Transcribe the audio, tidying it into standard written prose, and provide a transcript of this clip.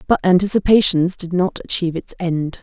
But anticipations did not achieve its end.